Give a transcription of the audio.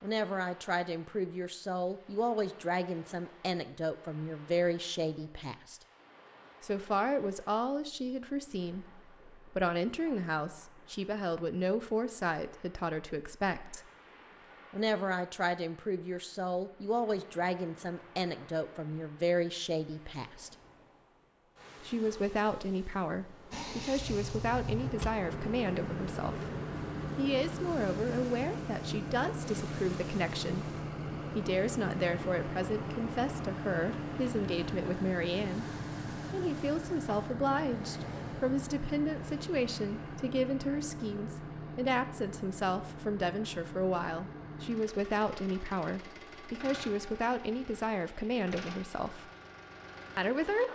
Whenever I try to improve your soul, you always drag in some anecdote from your very shady past. So far it was all as she had foreseen, but on entering the house, she beheld what no foresight had taught her to expect. Whenever I try to improve your soul, you always drag in some anecdote from your very shady past. She was without any power, because she was without any desire of command over herself. He is, moreover, aware that she does disapprove the connection. He dares not therefore at present confess to her his engagement with Marianne, and he feels himself obliged, from his dependent situation, to give into her schemes, and absent himself from Devonshire for a while. She was without any power, because she was without any desire of command over herself. Matter with her?